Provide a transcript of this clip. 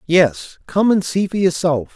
Yes, come and see for yourself.